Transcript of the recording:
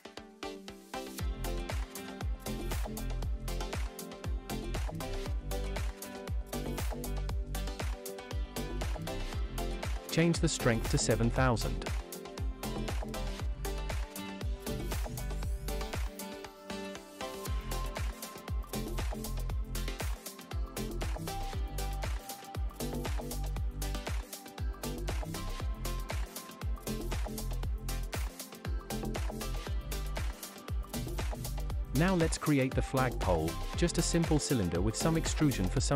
Change the strength to 7000. Now let's create the flagpole, just a simple cylinder with some extrusion for some